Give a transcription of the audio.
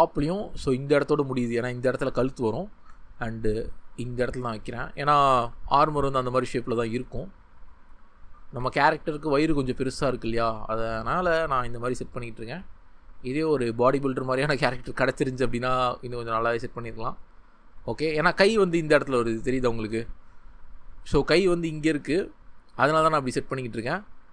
டாப்லேயும். So இந்த இடத்தோட முடியுது, ஏன்னா இந்த இடத்துல கழுத்து வரும். அண்டு இந்த இடத்துல தான் வைக்கிறேன், ஏன்னா ஆர்மர் வந்து அந்த மாதிரி ஷேப்பில் தான் இருக்கும். நம்ம கேரக்டருக்கு வயிறு கொஞ்சம் பெருசாக இருக்கு இல்லையா, அதனால் நான் இந்த மாதிரி செட் பண்ணிகிட்டு இருக்கேன். இதே ஒரு பாடி பில்டர் மாதிரியான கேரக்டர் கிடச்சிருந்துச்சு அப்படின்னா இன்னும் கொஞ்சம் நல்லாவே செட் பண்ணியிருக்கலாம். ஓகே, ஏன்னா கை வந்து இந்த இடத்துல வருது, தெரியுதா உங்களுக்கு? ஸோ கை வந்து இங்கே இருக்குது, அதனால தான் நான் அப்படி செட் பண்ணிக்கிட்டு இருக்கேன்.